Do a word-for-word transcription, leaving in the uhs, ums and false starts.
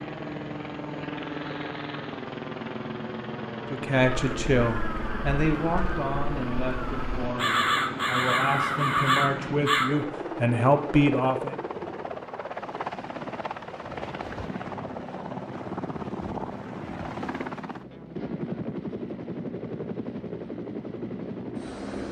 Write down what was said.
to catch a chill. And they walked on and left before me. I will ask them to march with you and help beat off it.